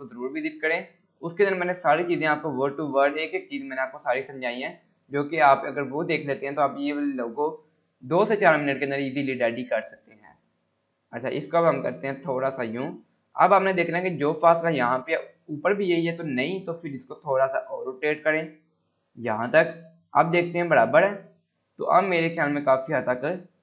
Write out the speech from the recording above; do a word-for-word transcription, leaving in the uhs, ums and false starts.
तो ज़रूर विजिट करें। उसके अंदर मैंने सारी चीज़ें आपको वर्ड टू वर्ड एक एक चीज़ मैंने आपको सारी समझाई हैं, जो कि आप अगर वो देख लेते हैं तो आप ये लोगो दो से चार मिनट के अंदर इजीली रेडी कर सकते हैं। अच्छा, इसको अब हम करते हैं थोड़ा सा यूँ। अब आपने देखना है कि जो फासला यहाँ पे ऊपर भी यही है तो नहीं, तो फिर इसको थोड़ा सा और रोटेट करें यहाँ तक। अब देखते हैं बराबर है, तो अब मेरे ख्याल में काफ़ी हद तक